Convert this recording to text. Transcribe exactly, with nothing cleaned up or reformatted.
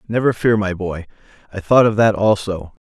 Never fear, my boy. I thought of that also.